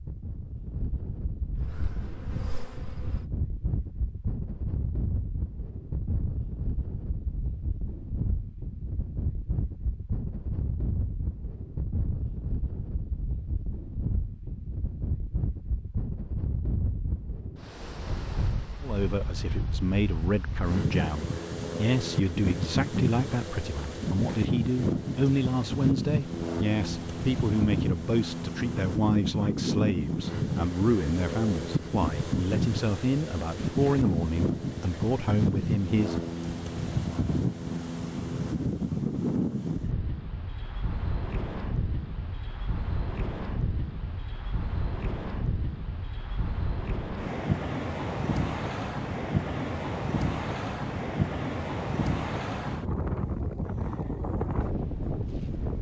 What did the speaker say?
Over as if it was made of red currant jam. Yes, you'd do exactly like that Prettyman. And what did he do? Only last Wednesday? Yes, people who make it a boast to treat their wives like slaves and ruin their families. Why, he let himself in about 4 in the morning and brought home with him his...